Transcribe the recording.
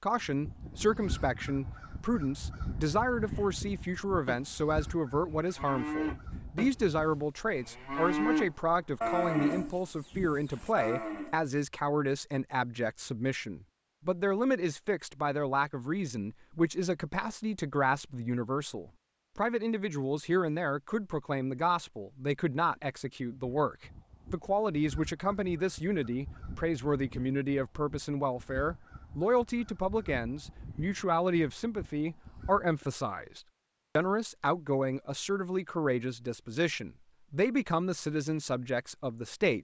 caution, circumspection, prudence, desire to foresee future events so as to avert what is harmful. These desirable traits are as much a product of calling the impulse of fear into play as is cowardice and abject submission. But their limit is fixed by their lack of reason, which is a capacity to grasp the universal. Private individuals here and there could proclaim the gospel, they could not execute the work. The qualities which accompany this unity, praiseworthy community of purpose and welfare, loyalty to public ends, mutuality of sympathy, are emphasized. Generous, outgoing, assertively courageous disposition. They become the citizen subjects of the state,